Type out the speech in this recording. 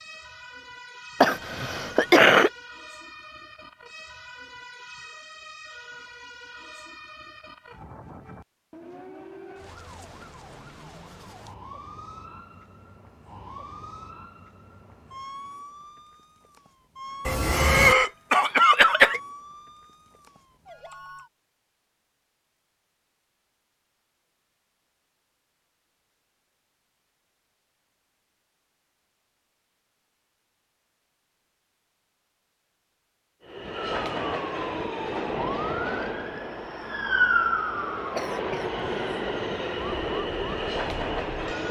(no speech)